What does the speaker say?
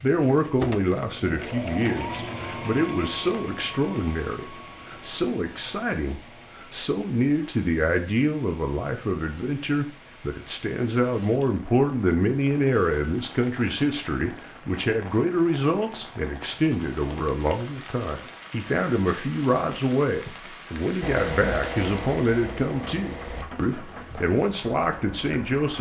Their work only lasted a few years, but it was so extraordinary, so exciting, so near to the ideal of a life of adventure that it stands out more important than many an era in this country's history which had greater results and extended over a longer time. He found him a few rods away, and when he got back, his opponent had come too. And once locked at St. Joseph